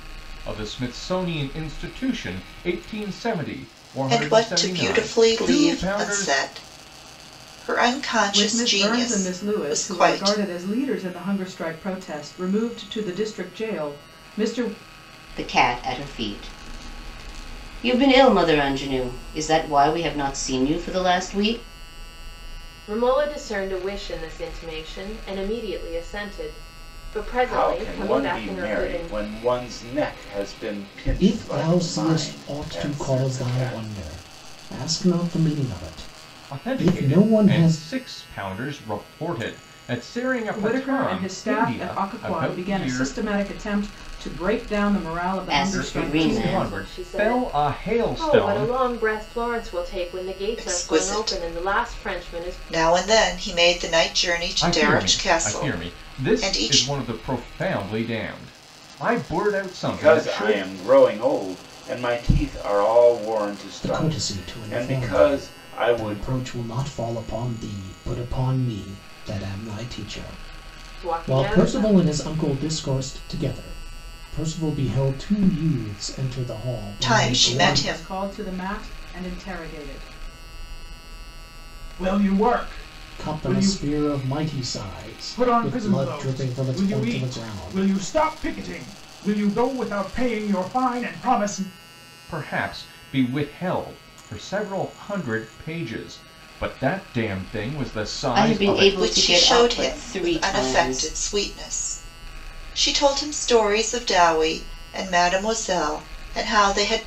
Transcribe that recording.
of the Smithsonian Institution, 1870, 479. And what to beautifully leave unsaid. Her unconscious genius and Miss Lewis, who are regarded as leaders in the hunger strike protest, removed to the district jail, Mr. The cat at her feet. You've been ill, Mother Anjanou. Is that why we have not seen you for the last week? Romola discerned a wish in this intimation, and immediately assented. But presently, coming back in her hood and... when one's neck has been pinched if thou seest aught to cause thy wonder, ask not the meaning of it. Authenticated, if no one has 6-pounders reported at Whitaker and his staff at Occoquan began a systematic attempt to break down the morale of the hunger strike. She said, fell a hailstone. Oh, what a long breath Florence will take when the gates are flung open and the last Frenchman is... Now and then he made the night journey to Darreuch Castle. This is one of the profoundly damned. I blurred out something because I am growing old and my teeth are all worn to stone, and because I would... Reproach will not fall upon thee, but upon me, that am thy teacher. While Percival and his uncle discoursed together, Percival beheld 2 youths enter the hall. Time she met him. Called to the mat and interrogated. Will you work? Cut them a spear of mighty size, put on with blood dripping from its point to the ground. Will you stop picketing? Will you go without paying your fine and promise? Perhaps be withheld for several 100 pages. But that damn thing was the size I have been able to get showed him 3 times. Unaffected sweetness. She told him stories of Dowie and Mademoiselle, and how they had